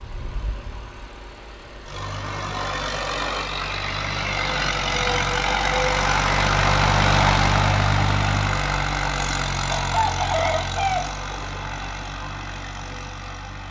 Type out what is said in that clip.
(no speech)